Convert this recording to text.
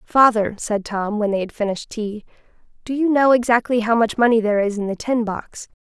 "Father," said Tom when they had finished tea, "do you know exactly how much money there is in the tin box?"